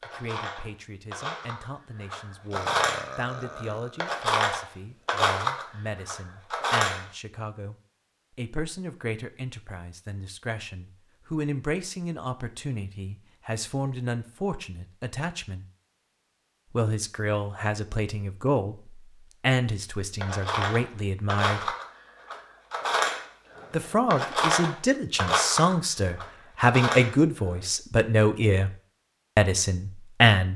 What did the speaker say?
created patriotism and taught the nation's war, founded theology, philosophy, law, medicine, and Chicago. A person of greater enterprise than discretion, who in embracing an opportunity has formed an unfortunate attachment. Well, his grill has a plating of gold, and his twistings are greatly admired. The frog is a diligent songster, having a good voice but no ear, medicine, and